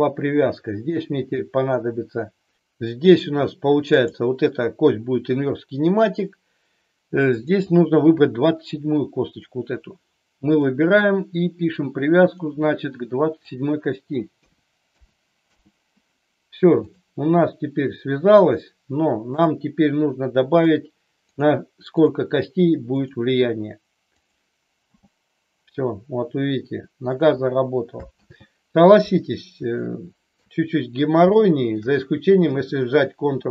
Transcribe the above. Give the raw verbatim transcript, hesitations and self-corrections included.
привязка. Здесь мне теперь понадобится. Здесь у нас получается вот эта кость будет инверс кинематик. Здесь нужно выбрать двадцать седьмую косточку. Вот эту. Мы выбираем и пишем привязку, значит, к двадцать седьмой кости. Все. У нас теперь связалось. Но нам теперь нужно добавить, на сколько костей будет влияние. Все. Вот вы видите. Нога заработала. Согласитесь, чуть-чуть геморройнее, за исключением, если сжать контур